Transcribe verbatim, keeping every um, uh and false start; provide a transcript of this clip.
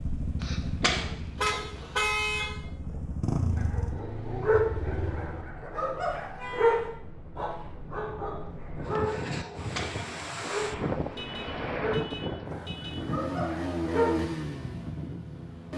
(no speech)